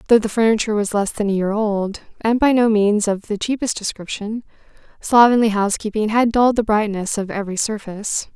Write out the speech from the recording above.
Though the furniture was less than a year old, and by no means of the cheapest description, slovenly housekeeping had dulled the brightness of every surface.